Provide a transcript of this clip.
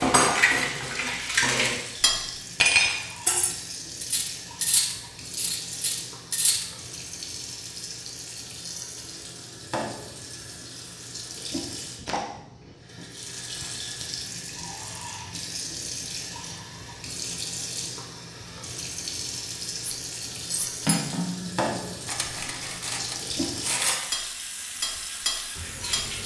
(no speech)